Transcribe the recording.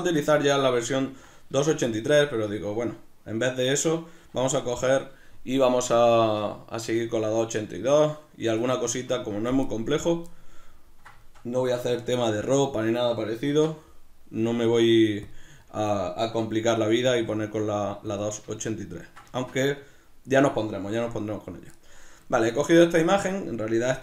utilizar ya la versión 2.83, pero digo, bueno, en vez de eso vamos a coger y vamos a seguir con la 2.82 y alguna cosita. Como no es muy complejo, no voy a hacer tema de ropa ni nada parecido, no me voy a complicar la vida y poner con la 2.83, aunque ya nos pondremos con ella. Vale, he cogido esta imagen, en realidad